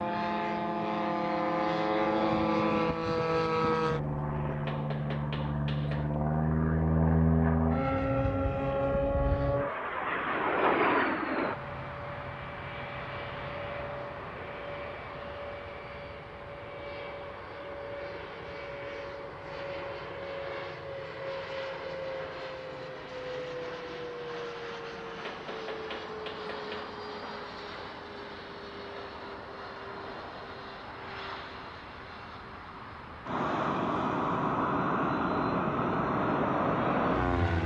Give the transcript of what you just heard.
(no speech)